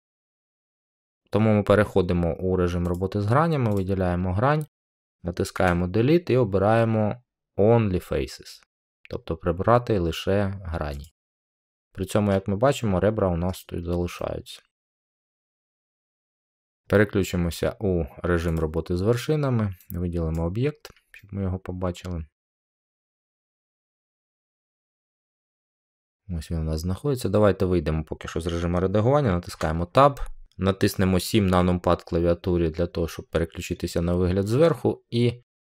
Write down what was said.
Тому ми переходимо у режим роботи з гранями, виділяємо грань, натискаємо Delete і обираємо Only Faces. Тобто прибрати лише грані. При цьому, як ми бачимо, ребра у нас тут залишаються. Переключимося у режим роботи з вершинами, виділимо об'єкт, щоб ми його побачили. Ось він у нас знаходиться. Давайте вийдемо поки що з режиму редагування, натискаємо Tab, натиснемо 7 на нумпад клавіатурі для того, щоб переключитися на вигляд зверху, і